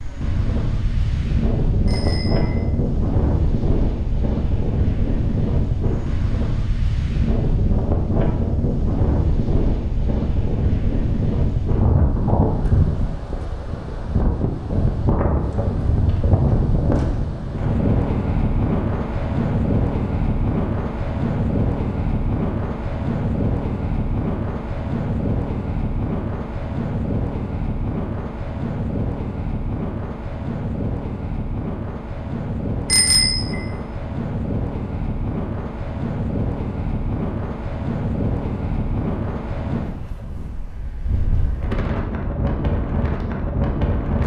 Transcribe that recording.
(no speech)